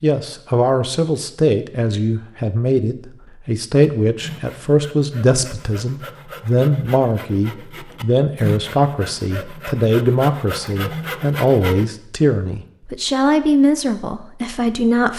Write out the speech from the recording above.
Yes, of our civil state, as you have made it, a state which at first was despotism, then monarchy, then aristocracy, today democracy, and always tyranny. But shall I be miserable if I do not